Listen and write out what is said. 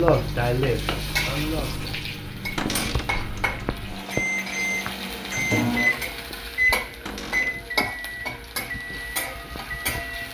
Lost, I live. I'm lost.